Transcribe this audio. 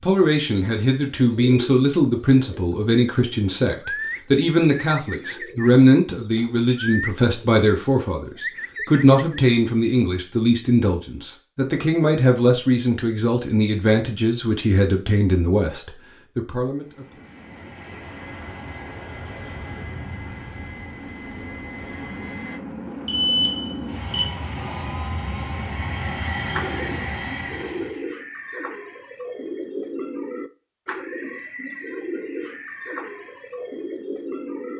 Toleration had hitherto been so little the principle of any Christian sect that even the Catholics, the remnant of the religion professed by their forefathers, could not obtain from the English the least indulgence. That the king might have less reason to exult in the advantages which he had obtained in the West, the Parliament of